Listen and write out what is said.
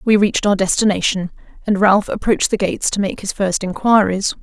We reached our destination, and Ralph approached the gates to make his first inquiries